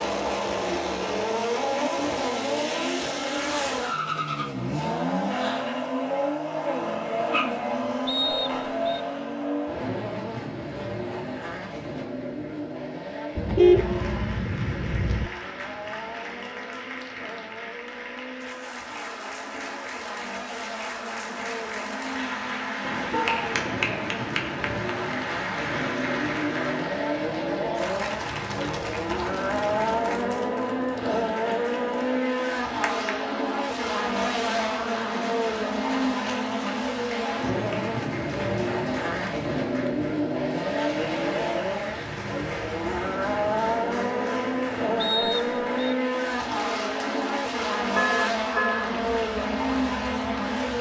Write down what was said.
(no speech)